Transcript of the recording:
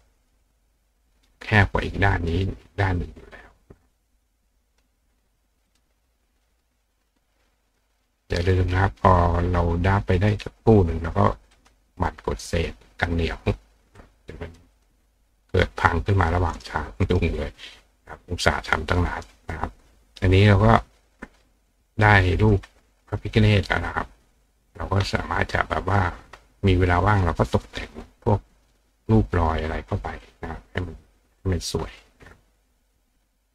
แคบกว่าอีกด้านนี้ด้านหนึ่งอยู่แล้วอย่าลืมนะครับพอเราดับไปได้สักครู่หนึ่งแล้วก็หมั่นกดเศษกันเหนียวจะมันเกิดพังขึ้นมาระหว่างทางดุ้งเลยครับอุตส่าห์ทำตั้งนานนะครับอันนี้เราก็ได้รูปพระพิฆเนศแล้วนะครับเราก็สามารถจะแบบว่ามีเวลาว่างเราก็ตกแต่งพวกรูปรอยอะไรเข้าไปนะครับให้มันสวย